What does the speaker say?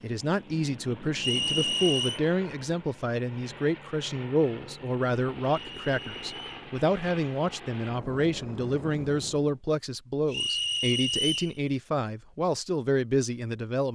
It is not easy to appreciate to the full the daring exemplified in these great crushing rolls, or rather rock crackers, without having watched them in operation delivering their solar plexus blows. 80 to 1885, while still very busy in the development